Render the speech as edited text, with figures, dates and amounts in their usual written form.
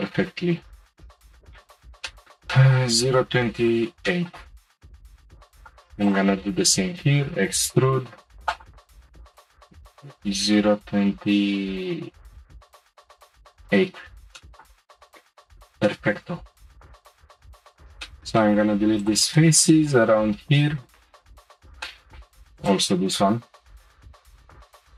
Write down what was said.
perfectly. 0.28. I'm gonna do the same here. Extrude 0.28. Perfecto. So I'm gonna delete these faces around here. Also this one.